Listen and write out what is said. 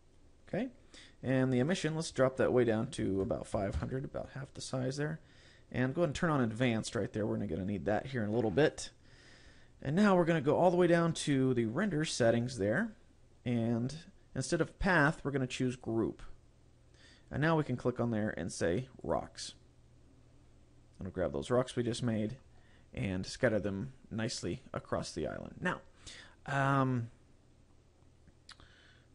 Okay, and the emission, let's drop that way down to about 500, about half the size there. And go ahead and turn on advanced right there. We're going to need that here in a little bit. And now we're going to go all the way down to the render settings there. And instead of path, we're going to choose group. And now we can click on there and say rocks. And we'll grab those rocks we just made and scatter them nicely across the island. Now,